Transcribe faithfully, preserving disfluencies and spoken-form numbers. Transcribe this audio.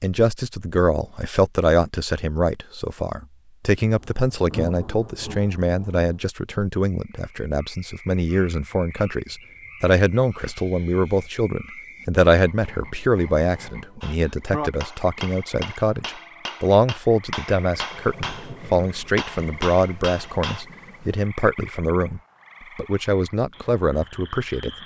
In justice to the girl, I felt that I ought to set him right, so far. Taking up the pencil again, I told this strange man that I had just returned to England after an absence of many years in foreign countries, that I had known Crystal when we were both children, and that I had met her purely by accident when he had detected us talking outside the cottage. The long folds of the damask curtain, falling straight from the broad brass cornice, hid him partly from the room, but which I was not clever enough to appreciate at the